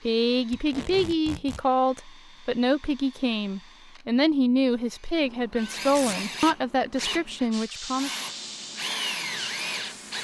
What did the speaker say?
"Piggy, piggy, piggy," he called, but no piggy came, and then he knew his pig had been stolen, not of that description which promised